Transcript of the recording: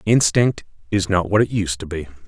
Instinct is not what it used to be.